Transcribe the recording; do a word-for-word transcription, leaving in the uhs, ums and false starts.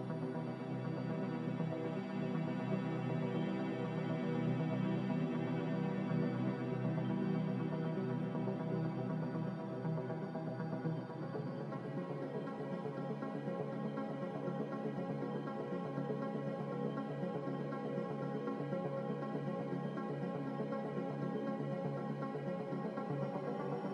(no speech)